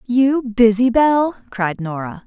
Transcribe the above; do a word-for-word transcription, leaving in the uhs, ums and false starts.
"You busy, Belle?" cried Nora.